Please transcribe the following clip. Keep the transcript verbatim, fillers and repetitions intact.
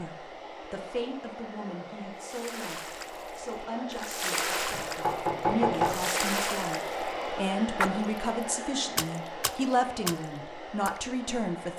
The fate of the woman he had so loved, so unjustly suspected, nearly cost him his life, and when he recovered sufficiently, he left England, not to return for